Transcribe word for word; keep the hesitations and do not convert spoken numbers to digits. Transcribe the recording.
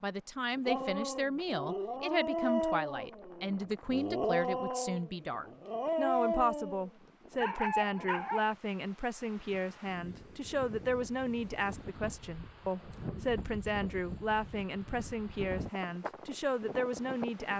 By the time they finished their meal, it had become twilight, and the Queen declared it would soon be dark. "No, impossible," said Prince Andrew, laughing and pressing Pierre's hand to show that there was no need to ask the question. "Oh," said Prince Andrew, laughing and pressing Pierre's hand to show that there was no need to ask